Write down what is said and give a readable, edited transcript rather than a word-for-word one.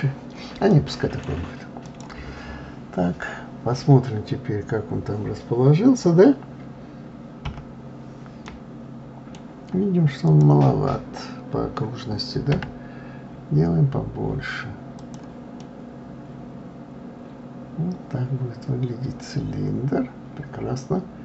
А не, пускай такой будет. Так, посмотрим теперь, как он там расположился, да? Видим, что он маловат по окружности, да? Делаем побольше. Вот так будет выглядеть цилиндр. Прекрасно.